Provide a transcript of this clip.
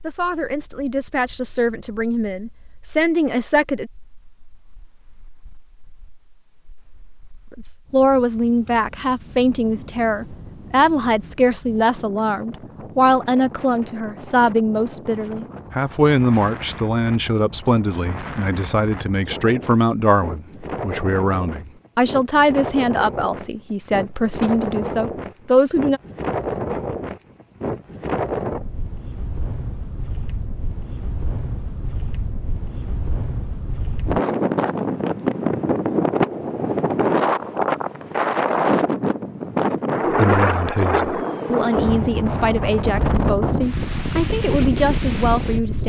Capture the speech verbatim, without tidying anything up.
The father instantly dispatched a servant to bring him in, sending a second. Laura was leaning back, half fainting with terror, Adelheid scarcely less alarmed, while Enna clung to her, sobbing most bitterly. Halfway in the march, the land showed up splendidly, and I decided to make straight for Mount Darwin, which we are rounding. I shall tie this hand up, Elsie, he said, proceeding to do so. Those who do not... uneasy in spite of Ajax's boasting. I think it would be just as well for you to stay